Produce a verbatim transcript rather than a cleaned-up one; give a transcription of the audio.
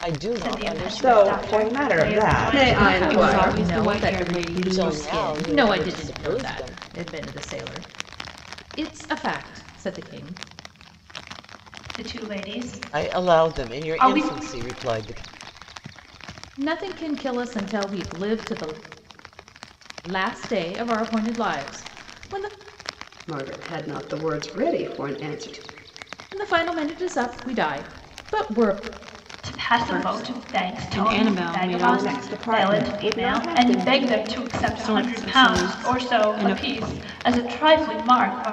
I do not understand. So, for the matter of that, may I inquire? No, that lady so now, no, I didn't know that, admitted the sailor. It's a fact, said the king. The two ladies? I allowed them in your Are infancy, we... replied the king. Nothing can kill us until we've lived to the last day of our appointed lives. When the... Margaret had not the words ready for an answer to... When the final minute is up, we die. But we're... To pass a vote of thanks to Annabelle, next department, female, and beg them to accept a hundred pounds or so apiece as a trifling mark of